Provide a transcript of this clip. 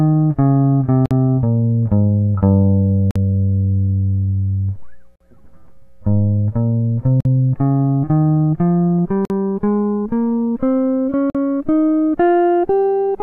(no speech)